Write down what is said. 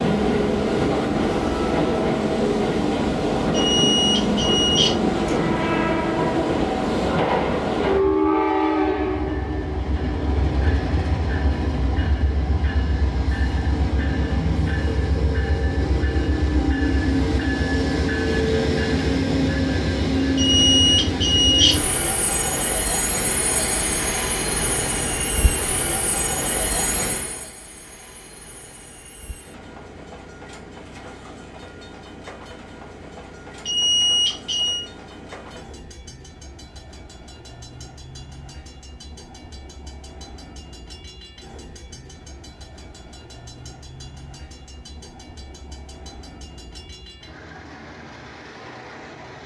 (no speech)